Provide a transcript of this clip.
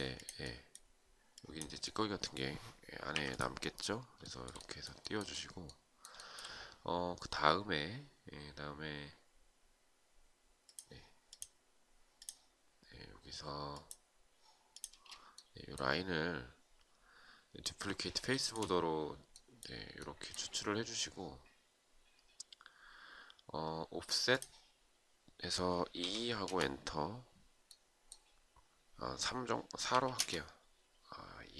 여기 이제 찌꺼기 같은 게 안에 남겠죠. 그래서 이렇게 해서 띄워주시고, 그 다음에 여기서 이 라인을 듀플리케이트 페이스 보더로 이렇게 추출을 해주시고, 옵셋에서 2 하고 엔터, 4로 할게요.